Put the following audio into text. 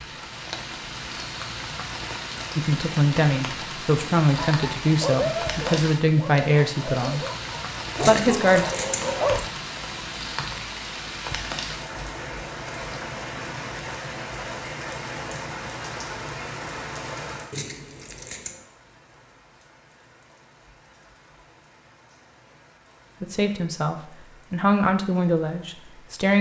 Stephen took on Deming, though strongly tempted to do so, because of the dignified airs he put on. But his guard saved himself, and hung onto the window ledge, staring